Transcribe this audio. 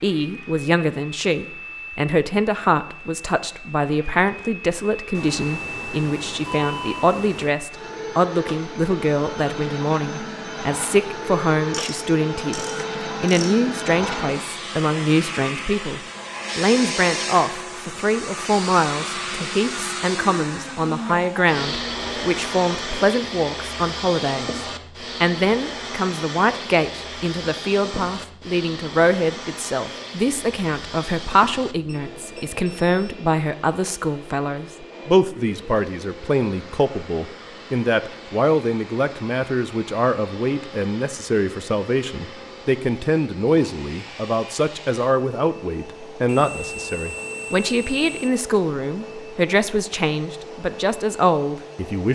E was younger than she, and her tender heart was touched by the apparently desolate condition in which she found the oddly dressed, odd-looking little girl that winter morning, as sick for home she stood in tears, in a new, strange place among new, strange people. Lanes branch off for 3 or 4 miles to heaths and commons on the higher ground, which formed pleasant walks on holidays. And then comes the white gate into the field path leading to Roe Head itself. This account of her partial ignorance is confirmed by her other schoolfellows. Both these parties are plainly culpable, in that, while they neglect matters which are of weight and necessary for salvation, they contend noisily about such as are without weight and not necessary. When she appeared in the schoolroom, her dress was changed, but just as old. If you wish